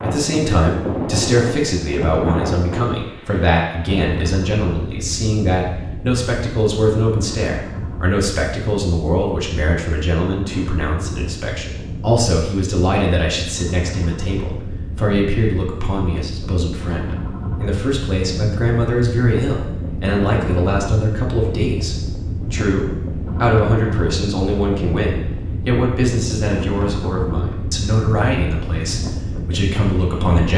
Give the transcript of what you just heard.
At the same time, to stare fixedly about one is unbecoming, for that, again, is ungentlemanly, seeing that no spectacle is worth an open stare. Are no spectacles in the world which merit from a gentleman too pronounced an inspection? Also, he was delighted that I should sit next to him at table, for he appeared to look upon me as his bosom friend. In the first place, my grandmother is very ill, and unlikely to last another couple of days. True, out of 100 persons, only one can win. Yet what business is that of yours or of mine? It's notoriety in the place, which had come to look upon the